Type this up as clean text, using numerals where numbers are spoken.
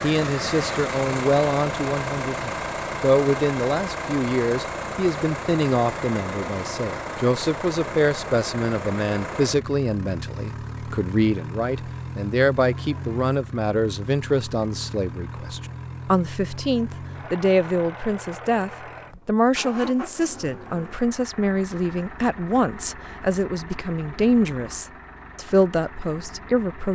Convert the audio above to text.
He and his sister own well on to 100 head, though within the last few years he has been thinning off the number by sale. Joseph was a fair specimen of a man physically and mentally, could read and write, and thereby keep the run of matters of interest on the slavery question. On the 15th, the day of the old prince's death, the marshal had insisted on Princess Mary's leaving at once, as it was becoming dangerous. Filled that post irreproachably.